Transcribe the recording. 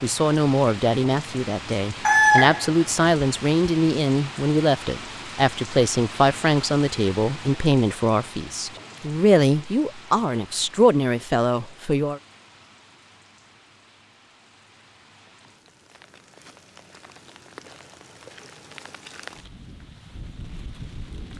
We saw no more of Daddy Matthew that day. An absolute silence reigned in the inn when we left it, after placing 5 francs on the table in payment for our feast. Really, you are an extraordinary fellow for your...